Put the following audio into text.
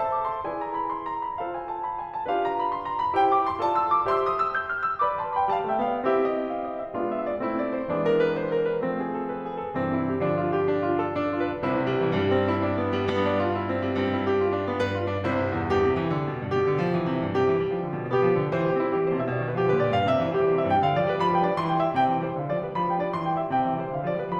(no speech)